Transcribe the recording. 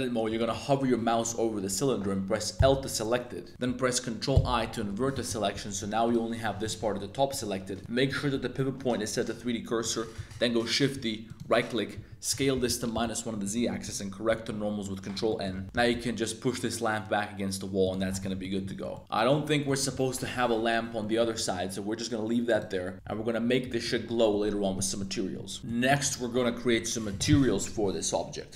mode, you're gonna hover your mouse over the cylinder and press L to select it. Then press Ctrl I to invert the selection, so now you only have this part at the top selected. Make sure that the pivot point is set to 3D cursor, then go Shift D, right click, scale this to -1 on the Z-axis and correct the normals with Ctrl N. Now you can just push this lamp back against the wall and that's gonna be good to go. I don't think we're supposed to have a lamp on the other side, so we're just gonna leave that there and we're gonna make this shit glow later on with some materials. Next, we're gonna create some materials for this object.